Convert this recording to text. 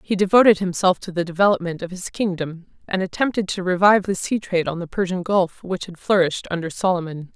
He devoted himself to the development of his kingdom and attempted to revive the sea trade on the Persian Gulf, which had flourished under Solomon.